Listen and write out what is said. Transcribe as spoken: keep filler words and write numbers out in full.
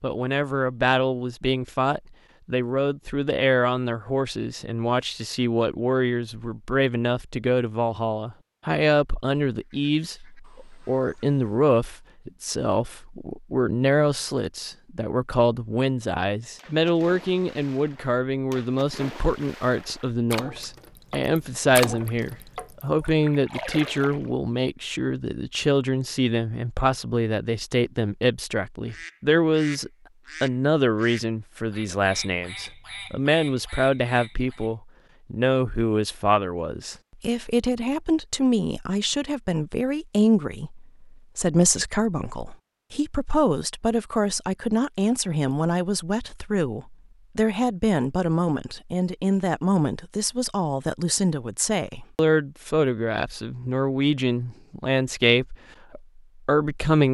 but whenever a battle was being fought, they rode through the air on their horses and watched to see what warriors were brave enough to go to Valhalla. High up under the eaves, or in the roof itself, were narrow slits that were called wind's eyes. Metalworking and wood carving were the most important arts of the Norse. I emphasize them here, hoping that the teacher will make sure that the children see them and possibly that they state them abstractly. There was another reason for these last names. A man was proud to have people know who his father was. If it had happened to me, I should have been very angry, said Missus Carbuncle. He proposed, but of course I could not answer him when I was wet through. There had been but a moment, and in that moment this was all that Lucinda would say. Blurred photographs of Norwegian landscape are becoming